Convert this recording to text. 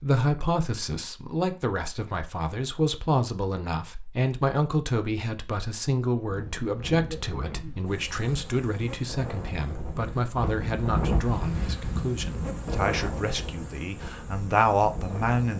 The hypothesis, like the rest of my father's, was plausible enough, and my Uncle Toby had but a single word to object to it, in which Trim stood ready to second him, but my father had not drawn this conclusion. "That I should rescue thee, and thou art the man in